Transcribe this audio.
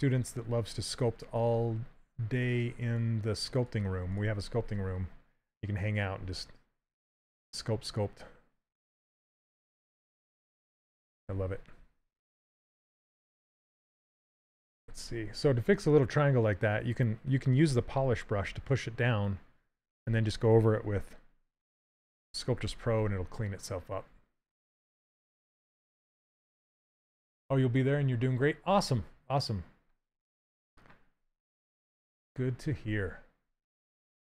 students that loves to sculpt all day in the sculpting room. We have a sculpting room. You can hang out and just sculpt. I love it. Let's see. So to fix a little triangle like that, you can use the polish brush to push it down and then just go over it with Sculptris Pro and it'll clean itself up. Oh, you'll be there and you're doing great. Awesome. Awesome. Good to hear.